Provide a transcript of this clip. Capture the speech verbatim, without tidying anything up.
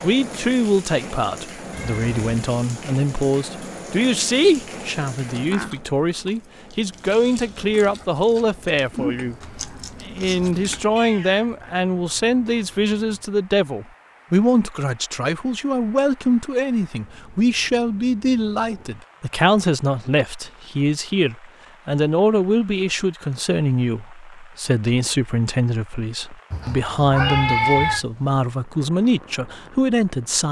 We too will take part. The raider went on, and then paused. Do you see? Shouted the youth victoriously. He's going to clear up the whole affair for you. In destroying them, and will send these visitors to the devil. We won't grudge trifles. You are welcome to anything. We shall be delighted. The Count has not left. He is here, and an order will be issued concerning you, said the Superintendent of Police. Behind them the voice of Marva Kuzmanicha, who had entered silently.